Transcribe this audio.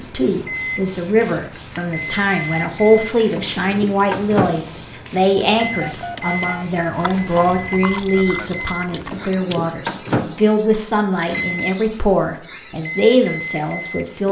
Too is the river from the time when a whole fleet of shining white lilies lay anchored among their own broad green leaves upon its clear waters, filled with sunlight in every pore, as they themselves would fill